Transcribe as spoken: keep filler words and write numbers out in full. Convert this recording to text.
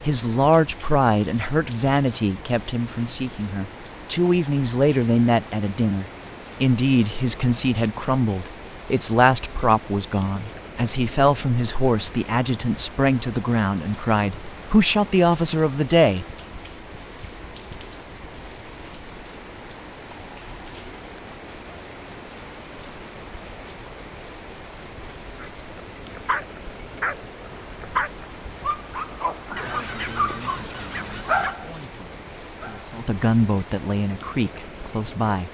His large pride and hurt vanity kept him from seeking her. Two evenings later they met at a dinner. Indeed, his conceit had crumbled. Its last prop was gone. As he fell from his horse, the adjutant sprang to the ground and cried, "Who shot the officer of the day?" A gunboat that lay in a creek close by.